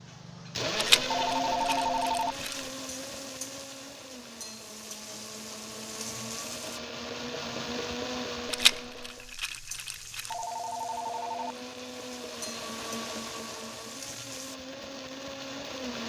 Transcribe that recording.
(no speech)